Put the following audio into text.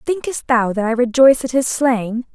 Thinkest thou that I rejoice at his slaying?